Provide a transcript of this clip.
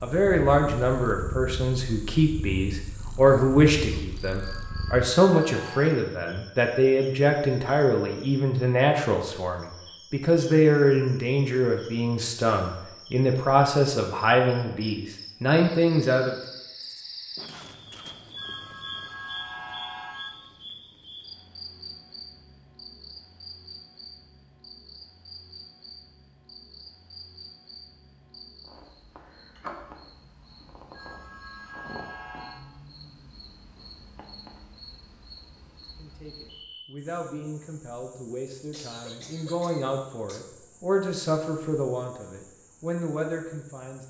A very large number of persons who keep bees, or who wish to keep them, are so much afraid of them that they object entirely even to natural swarming, because they are in danger of being stung in the process of hiving the bees. 9 things out of take it, without being compelled to waste their time in going out for it, or to suffer for the want of it, when the weather confines